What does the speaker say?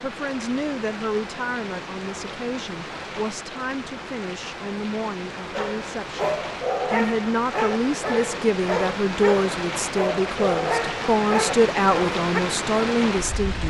Her friends knew that her retirement on this occasion was timed to finish on the morning of her reception, and had not the least misgiving that her doors would still be closed. The farm stood out with almost startling distinctness.